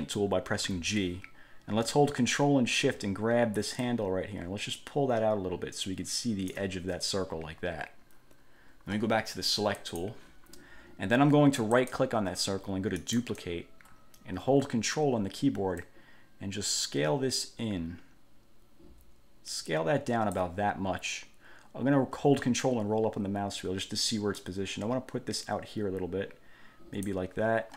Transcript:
tool by pressing G. And let's hold Control and Shift and grab this handle right here. And let's just pull that out a little bit so we can see the edge of that circle like that. Let me go back to the Select tool. And then I'm going to right-click on that circle and go to Duplicate and hold Control on the keyboard and just scale this in. Scale that down about that much. I'm going to hold Control and roll up on the mouse wheel just to see where it's positioned. I want to put this out here a little bit, maybe like that.